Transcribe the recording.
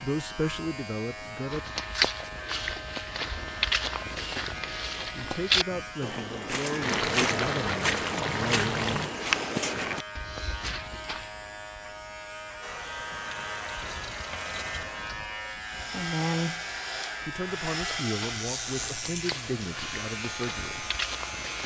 Those specially developed get up and take without flinching a blow which made another man cry in agony. Oh man. He turned upon his heel and walked with offended dignity out of the surgery.